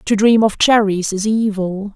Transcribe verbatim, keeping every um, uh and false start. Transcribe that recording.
To dream of cherries is evil.